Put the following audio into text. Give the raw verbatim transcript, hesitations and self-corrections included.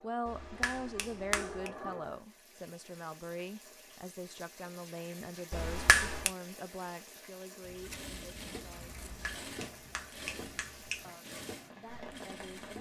"Well, Giles is a very good fellow," said Mister Melbury, as they struck down the lane under those which formed a black filigree in which